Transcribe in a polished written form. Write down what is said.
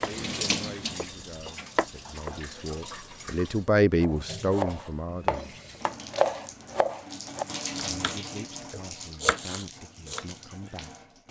Generations ago, technology swore, the little baby was stolen from Arden. When it reached the castle, it found Sticky had not come back.